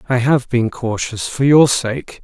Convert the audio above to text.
I have been cautious for your sake.